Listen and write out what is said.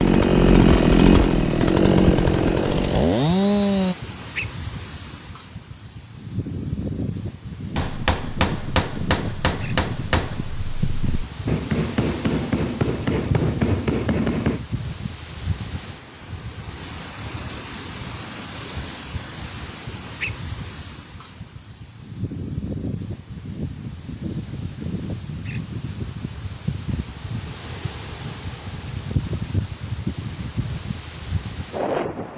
(no speech)